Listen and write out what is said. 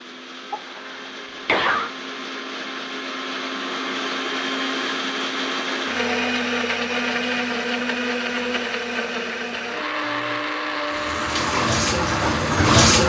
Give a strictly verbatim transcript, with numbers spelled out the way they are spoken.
(no speech)